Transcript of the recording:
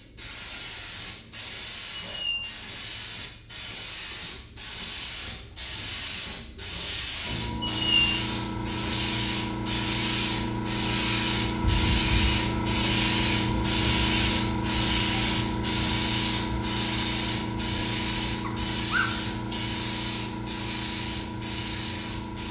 (no speech)